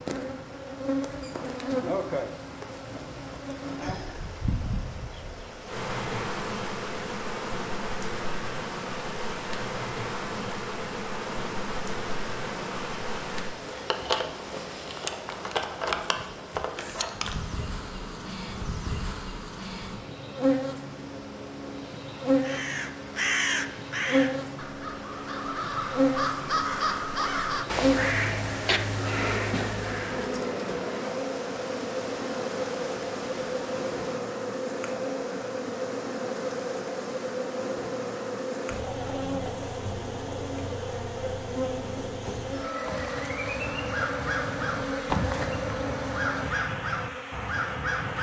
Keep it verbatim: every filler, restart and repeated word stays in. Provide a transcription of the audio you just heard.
Okay.